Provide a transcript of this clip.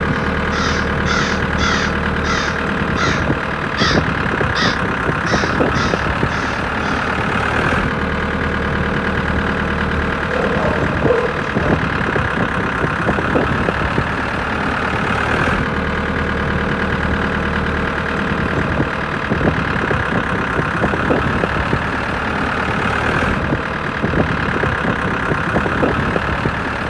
(no speech)